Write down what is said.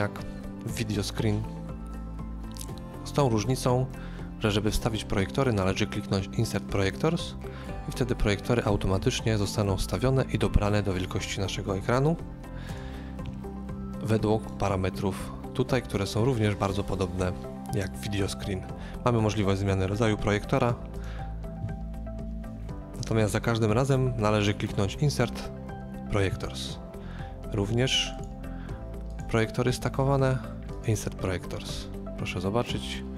jak w video screen. Z tą różnicą, że żeby wstawić projektory, należy kliknąć Insert Projectors i wtedy projektory automatycznie zostaną wstawione i dobrane do wielkości naszego ekranu według parametrów tutaj, które są również bardzo podobne jak w video screen. Mamy możliwość zmiany rodzaju projektora, natomiast za każdym razem należy kliknąć Insert Projectors. Również projektory stakowane, Insert Projectors. Proszę zobaczyć,